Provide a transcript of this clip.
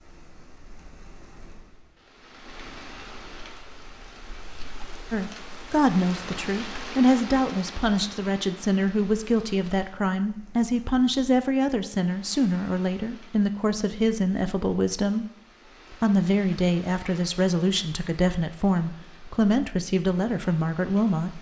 God knows the truth, and has doubtless punished the wretched sinner who was guilty of that crime, as he punishes every other sinner sooner or later, in the course of his ineffable wisdom. On the very day after this resolution took a definite form, Clement received a letter from Margaret Wilmot,